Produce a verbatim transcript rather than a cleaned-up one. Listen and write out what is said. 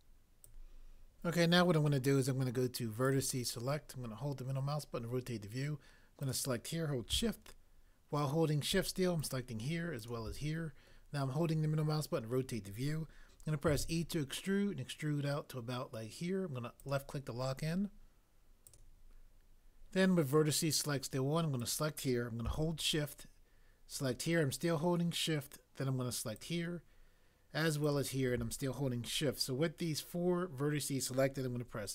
Okay, now what I'm going to do is I'm going to go to Vertices Select. I'm going to hold the middle mouse button to rotate the view. I'm going to select here, hold Shift. While holding Shift still, I'm selecting here as well as here. Now I'm holding the middle mouse button to rotate the view. I'm going to press E to extrude and extrude out to about like here. I'm going to left click to lock in. Then with Vertices Select still on, I'm going to select here. I'm going to hold Shift, select here. I'm still holding Shift. Then I'm going to select here as well as here, and I'm still holding Shift. So with these four vertices selected, I'm going to press